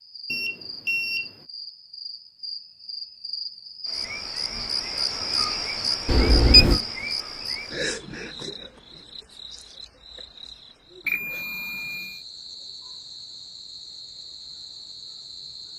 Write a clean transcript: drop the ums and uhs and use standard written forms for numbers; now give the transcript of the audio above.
(no speech)